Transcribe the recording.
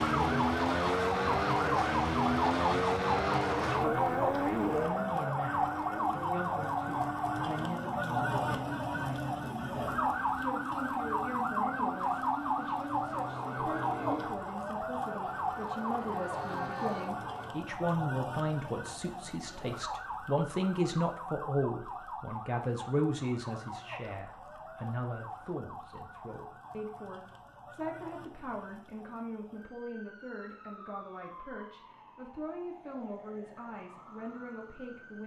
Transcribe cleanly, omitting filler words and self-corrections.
Each one will find what suits his taste. One thing is not for all. One gathers roses as his share, another thorns enthrall. Paid for. Cypher had the power, in common with Napoleon III and the goggle-eyed Perch, of throwing a film over his eyes, rendering opaque the